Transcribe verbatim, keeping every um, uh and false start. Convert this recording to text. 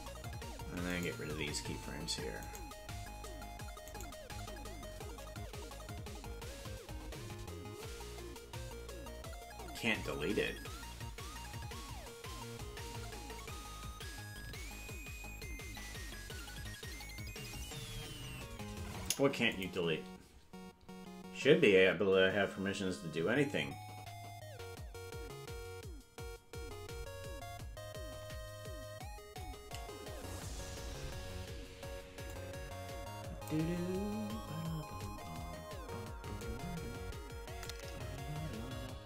And then get rid of these keyframes here. Can't delete it. What can't you delete? Should be able to have permissions to do anything.